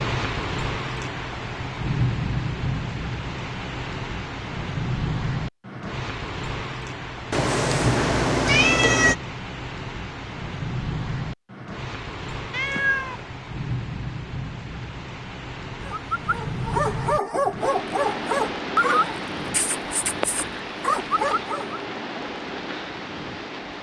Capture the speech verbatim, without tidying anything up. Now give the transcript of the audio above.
(no speech)